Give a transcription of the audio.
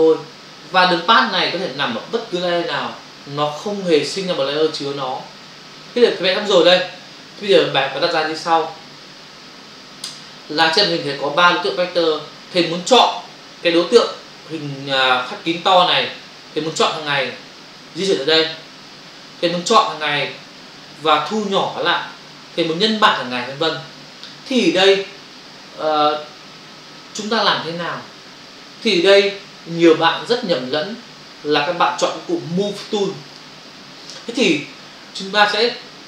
thôi. Và đường path này có thể nằm ở bất cứ layer nào, nó không hề sinh ra một layer chứa nó. Thế là vẽ xong rồi đây. Bây giờ bài có đặt ra như sau là trên hình thể có 3 đối tượng vector. Thầy muốn chọn cái đối tượng hình khép kín to này, thầy muốn chọn hàng ngày di chuyển ở đây, thầy muốn chọn hàng ngày và thu nhỏ lại, thầy muốn nhân bản hàng ngày vân vân. Thì ở đây chúng ta làm thế nào? Thì ở đây nhiều bạn rất nhầm lẫn là các bạn chọn cụm move tool. Thế thì chúng ta sẽ